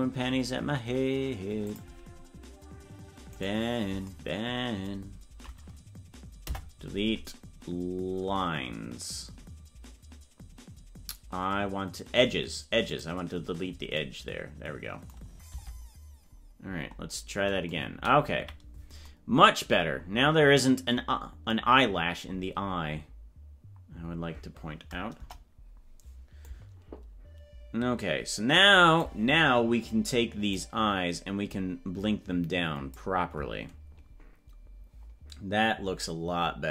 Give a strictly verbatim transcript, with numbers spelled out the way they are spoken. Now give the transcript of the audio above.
Panties at my head. Ben, Ben. Delete lines. I want to, edges, edges. I want to delete the edge there. There we go. All right, let's try that again. Okay, much better. Now there isn't an uh, an eyelash in the eye. I would like to point out. Okay, so now, now we can take these eyes and we can blink them down properly. That looks a lot better.